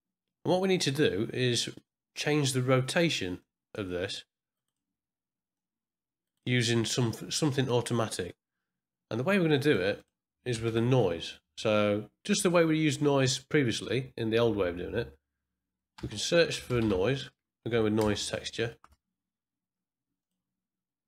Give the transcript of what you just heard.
And what we need to do is change the rotation of this using something automatic. And the way we're going to do it is with a noise. So just the way we used noise previously in the old way of doing it, we can search for noise. We're going with noise texture.